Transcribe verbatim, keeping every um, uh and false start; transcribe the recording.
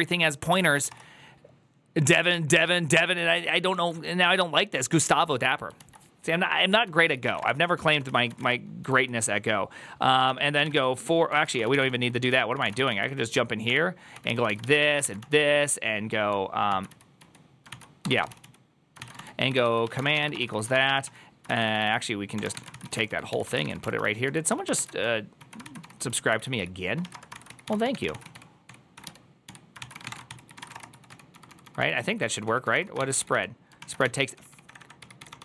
everything as pointers. Devin, Devin, Devin, and I, I don't know. And now I don't like this. Gustavo Dapper. See, I'm not, I'm not great at Go. I've never claimed my, my greatness at Go. Um, and then go for, actually, we don't even need to do that. What am I doing? I can just jump in here and go like this and this and go, um, yeah. And go command equals that. Uh, actually, we can just take that whole thing and put it right here. Did someone just uh, subscribe to me again? Well, thank you. Right? I think that should work, right? What is spread? Spread takes